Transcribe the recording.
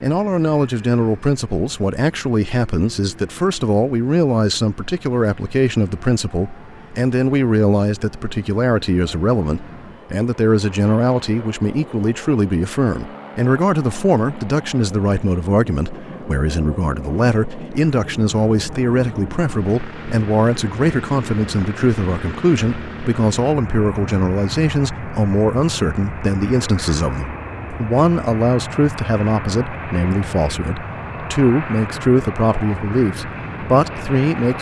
In all our knowledge of general principles, what actually happens is that first of all we realize some particular application of the principle, and then we realize that the particularity is irrelevant, and that there is a generality which may equally truly be affirmed. In regard to the former, deduction is the right mode of argument, whereas in regard to the latter, induction is always theoretically preferable and warrants a greater confidence in the truth of our conclusion, because all empirical generalizations are more uncertain than the instances of them. 1 allows truth to have an opposite, namely falsehood. 2 makes truth a property of beliefs. But 3 makes